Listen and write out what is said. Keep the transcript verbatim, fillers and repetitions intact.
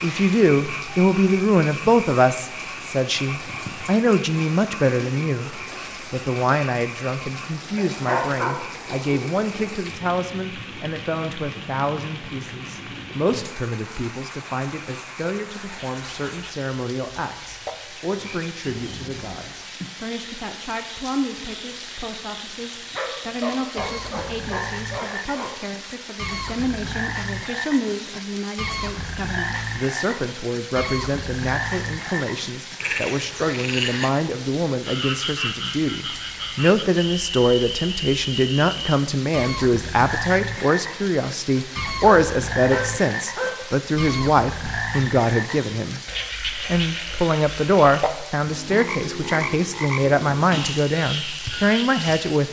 If you do, it will be the ruin of both of us, said she. I know Genie much better than you. With the wine I had drunk had confused my brain. I gave one kick to the talisman, and it fell into a thousand pieces. Most primitive peoples defined it as failure to perform certain ceremonial acts, or to bring tribute to the gods. Furnished without charge to all newspapers, post offices, government officials, or agencies of a public character for the dissemination of the official news of the United States government. The serpent's words represent the natural inclinations that were struggling in the mind of the woman against her sense of duty. Note that in this story, the temptation did not come to man through his appetite, or his curiosity, or his aesthetic sense, but through his wife, whom God had given him. And pulling up the door, found a staircase which I hastily made up my mind to go down. Carrying my hatchet with